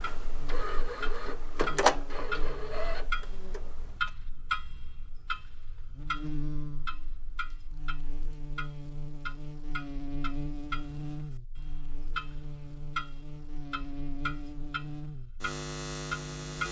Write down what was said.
(no speech)